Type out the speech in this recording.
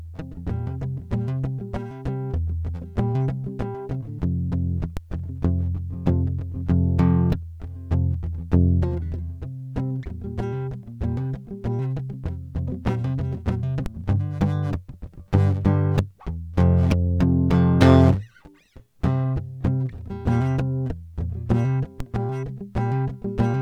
(no speech)